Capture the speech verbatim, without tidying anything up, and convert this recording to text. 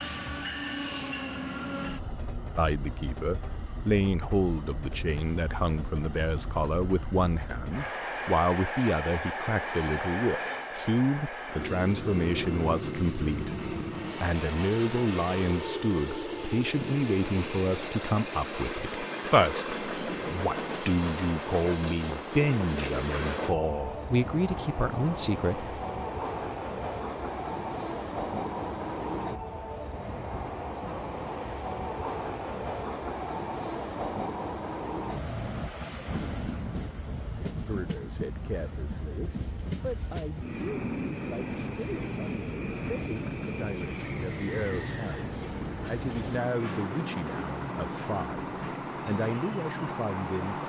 cried the keeper, laying hold of the chain that hung from the bear's collar with one hand, while with the other he cracked a little whip. Soon the transformation was complete, and a noble lion stood patiently waiting for us to come up with it. First, what do you call me Benjamin for? We agree to keep our own secret. Bruno said carelessly, but I did, by mistake, undo space the direction of the Earl's house, as it is now the witching hour of five, and I knew I should find him